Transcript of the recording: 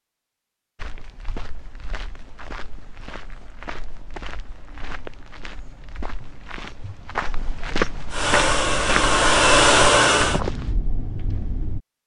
(no speech)